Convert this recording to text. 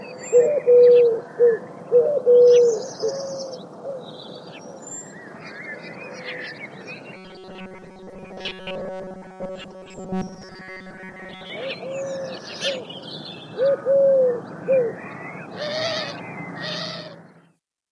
(no speech)